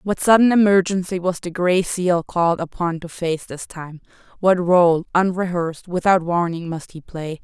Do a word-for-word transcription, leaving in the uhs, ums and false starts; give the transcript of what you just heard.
What sudden emergency was the Grey Seal called upon to face this time? What role, unrehearsed, without warning, must he play?